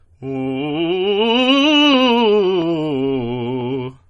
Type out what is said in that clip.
(no speech)